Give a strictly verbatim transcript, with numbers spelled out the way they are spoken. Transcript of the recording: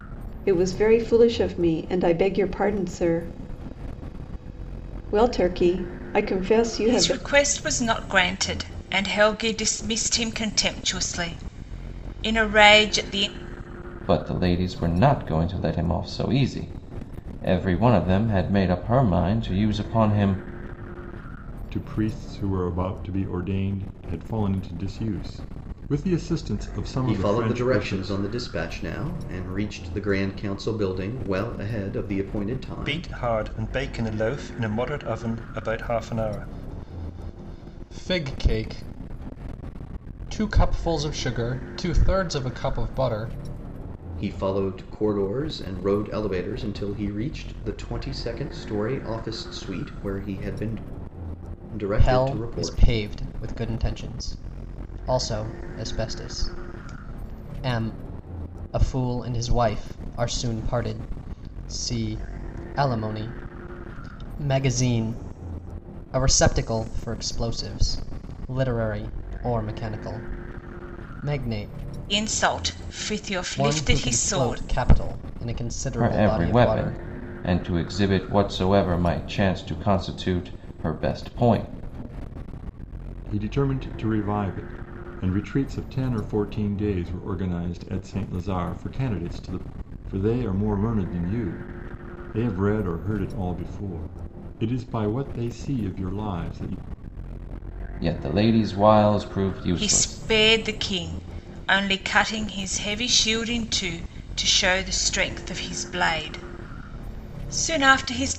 It was very foolish of me, and I beg your pardon, sir." "Well, Turkey, I confess you have..." His request was not granted, and Helgi dismissed him contemptuously, in a rage at the... But the ladies were not going to let him off so easy. Every one of them had made up her mind to use upon him... To priests who were about to be ordained had fallen into disuse. With the assistance of some he of the followed French the directions bishops, on the dispatch now, and reached the Grand Council building well ahead of the appointed time. Beat hard and bake in a loaf in a moderate oven about half an hour. Fig cake. Two cupfuls of sugar, two-thirds of a cup of butter. He followed corridors and rode elevators until he reached the twenty-second story office suite where he had been directed Hell to report. Hell is paved with good intentions. Also, asbestos. M. A fool and his wife are soon parted. C. Alimony. Magazine. A receptacle for explosives, literary or mechanical. Magnate. Insult. Frithiof lifted his sword. Capital in a considerable her every body of weapon, water. And to exhibit whatsoever might chance to constitute her best point. He determined to revive it, and retreats of ten or fourteen days were organized at Saint Lazare for candidates to the... For they are more learned than you. They have read or heard it all before. It is by what they see of your lives that you... Yet the lady's wiles proved useless. He spared the king, only cutting his heavy shield in two to show the strength of his blade. Soon after his